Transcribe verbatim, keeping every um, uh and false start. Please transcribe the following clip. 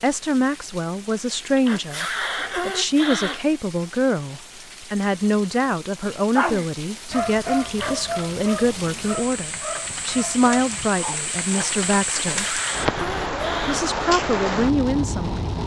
Esther Maxwell was a stranger, but she was a capable girl and had no doubt of her own ability to get and keep the school in good working order. She smiled brightly at Mister Baxter. "Missus Cropper will bring you in something."